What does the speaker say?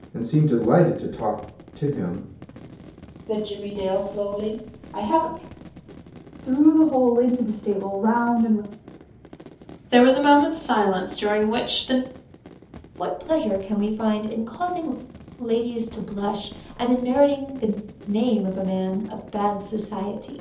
and seemed delighted to talk to him, said Jimmie Dale slowly. I haven't. Through the hole into the stable, round and round. There was a moment's silence, during which What pleasure can we find in causing ladies to blush, and in meriting the name of a man of bad society?